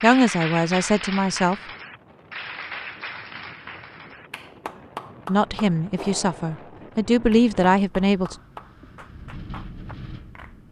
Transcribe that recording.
Young as I was, I said to myself, "Not him if you suffer." I do believe that I have been able to